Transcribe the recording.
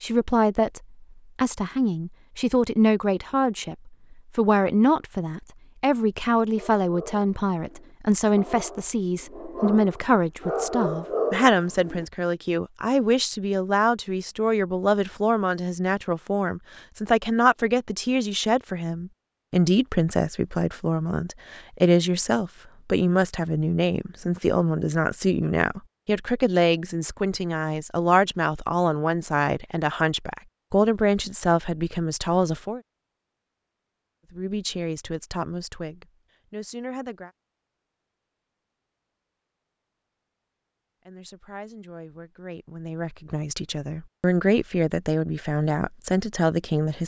she replied that, as to hanging, she thought it no great hardship, for were it not for that, every cowardly fellow would turn pirate, and so infest the seas, and men of courage would starve. "Madam," said Prince Curlicue, "I wish to be allowed to restore your beloved Florimond to his natural form, since I cannot forget the tears you shed for him." "Indeed, Princess," replied Florimond, "it is yourself, but you must have a new name, since the old one does not suit you now." He had crooked legs and squinting eyes, a large mouth all on one side, and a hunchback. Golden Branch itself had become as tall as a forest, with ruby cherries to its topmost twig. No sooner had the grass and their surprise and joy were great when they recognized each other. They were in great fear that they would be found out, sent to tell the king that his